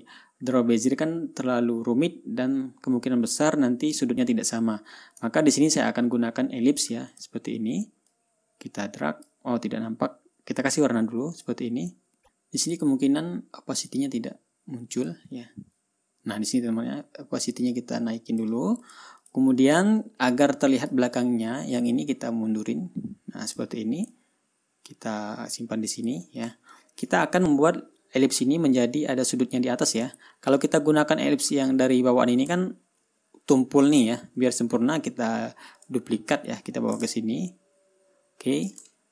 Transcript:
Draw Bezier kan terlalu rumit dan kemungkinan besar nanti sudutnya tidak sama. Maka di sini saya akan gunakan elips ya, seperti ini. Kita drag, oh tidak nampak. Kita kasih warna dulu seperti ini. Di sini kemungkinan opacity-nya tidak muncul ya. Nah, di sini teman-teman opacity-nya kita naikin dulu. Kemudian agar terlihat belakangnya, yang ini kita mundurin. Nah, seperti ini. Kita simpan di sini ya. Kita akan membuat elips ini menjadi ada sudutnya di atas ya. Kalau kita gunakan elips yang dari bawaan ini kan tumpul nih ya. Biar sempurna kita duplikat ya. Kita bawa ke sini. Oke.